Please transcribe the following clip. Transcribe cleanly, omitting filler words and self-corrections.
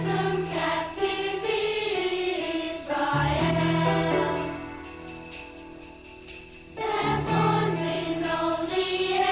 (no speech)